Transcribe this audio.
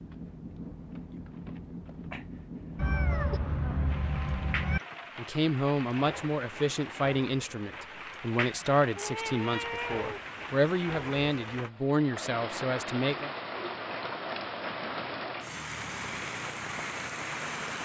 and came home a much more efficient fighting instrument than when it started 16 months before. Wherever you have landed, you have borne yourself so as to make